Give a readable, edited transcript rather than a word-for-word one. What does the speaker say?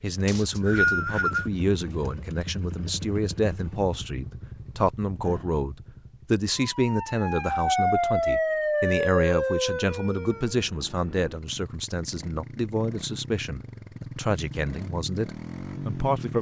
His name was familiar to the public 3 years ago in connection with a mysterious death in Paul Street, Tottenham Court Road, the deceased being the tenant of the house number 20, in the area of which a gentleman of good position was found dead under circumstances not devoid of suspicion. A tragic ending, wasn't it? And partly for